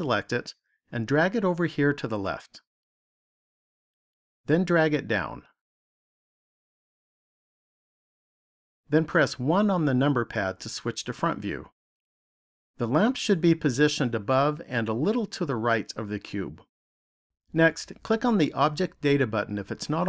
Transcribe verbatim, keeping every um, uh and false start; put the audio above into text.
select it and drag it over here to the left. Then drag it down. Then press one on the number pad to switch to front view. The lamp should be positioned above and a little to the right of the cube. Next, click on the Object Data button if it's not